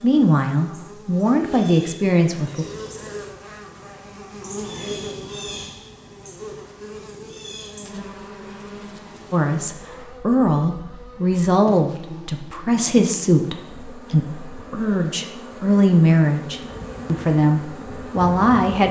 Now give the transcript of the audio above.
Meanwhile, warned by the experience with Loris, Earl resolved to press his suit and urge early marriage for them, while I had